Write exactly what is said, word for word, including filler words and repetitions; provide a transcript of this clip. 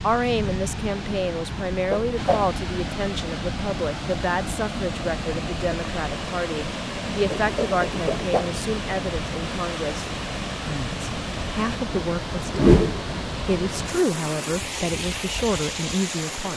Our aim in this campaign was primarily to call to the attention of the public the bad suffrage record of the Democratic Party. The effect of our campaign was soon evident in Congress. Half of the work was done. It is true, however, that it was the shorter and easier part.